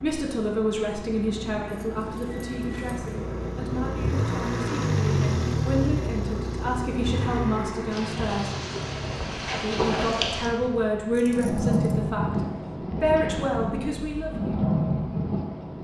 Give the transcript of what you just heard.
Mr. Tulliver was resting in his chair a little after the fatigue of dressing, and Marjorie looked on receivingly him when he had entered to ask if he should help Master downstairs. He thought that terrible word really represented the fact. Bear it well, because we love you.